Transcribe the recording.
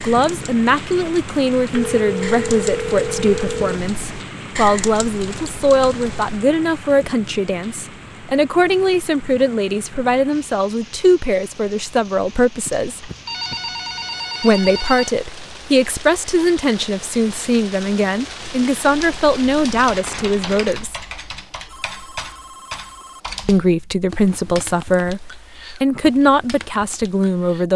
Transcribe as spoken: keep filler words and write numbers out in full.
Gloves immaculately clean were considered requisite for its due performance, while gloves a little soiled were thought good enough for a country dance, and accordingly some prudent ladies provided themselves with two pairs for their several purposes. When they parted, he expressed his intention of soon seeing them again, and Cassandra felt no doubt as to his motives. Grief to their principal sufferer, and could not but cast a gloom over the